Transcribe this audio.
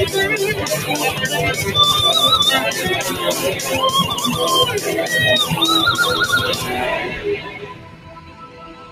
(no speech)